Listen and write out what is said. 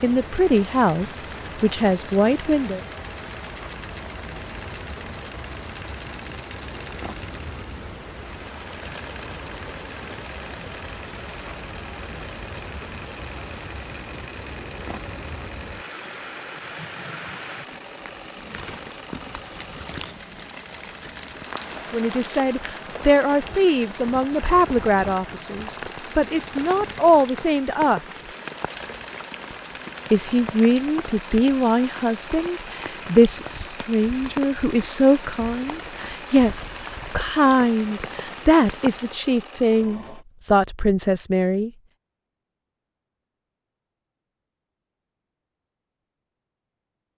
In the pretty house, which has white windows, when it is said, "There are thieves among the Pavlograd officers, but it's not all the same to us." Is he really to be my husband, this stranger who is so kind? Yes, kind, that is the chief thing, thought Princess Mary.